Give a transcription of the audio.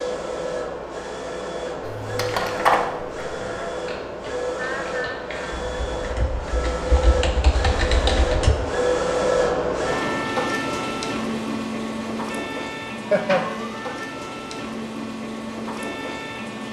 (no speech)